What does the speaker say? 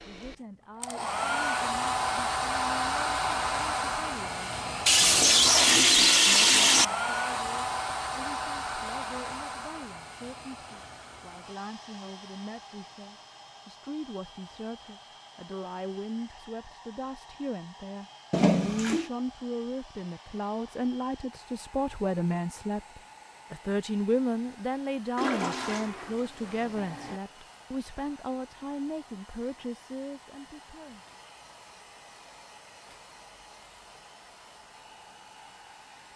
The wit and while glancing over the map we said, the street was deserted. A dry wind swept the dust here and there. The moon shone through a rift in the clouds and lighted the spot where the man slept. The 13 women then lay down in the sand close together and slept. We spent our time making purchases and preparing.